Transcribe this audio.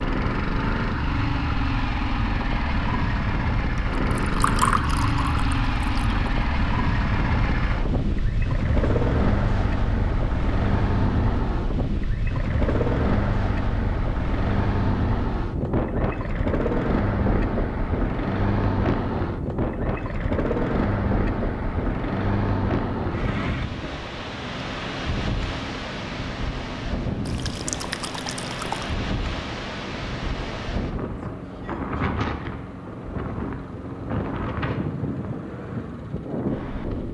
(no speech)